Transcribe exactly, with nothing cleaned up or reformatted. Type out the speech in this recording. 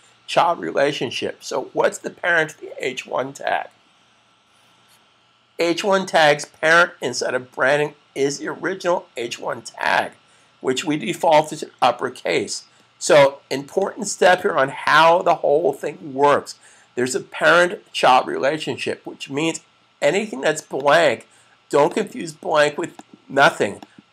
child relationship. So what's the parent of the H one tag? H one tag's parent instead of branding is the original H one tag, which we defaulted to uppercase. So important step here on how the whole thing works. There's a parent-child relationship, which means anything that's blank, don't confuse blank with nothing.